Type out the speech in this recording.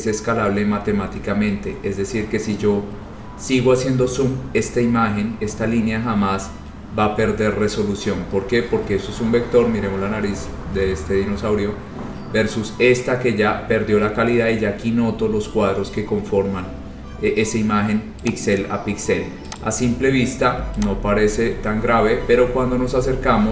es escalable matemáticamente, es decir, que si yo sigo haciendo zoom, esta imagen, esta línea jamás va a perder resolución. ¿Por qué? Porque eso es un vector, miremos la nariz de este dinosaurio, versus esta que ya perdió la calidad, y ya aquí noto los cuadros que conforman esa imagen píxel a píxel. A simple vista no parece tan grave, pero cuando nos acercamos